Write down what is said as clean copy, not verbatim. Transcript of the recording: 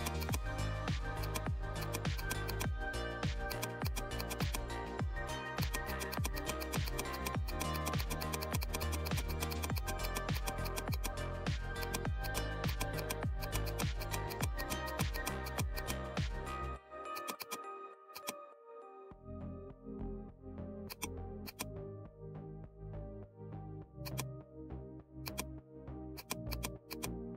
(no speech)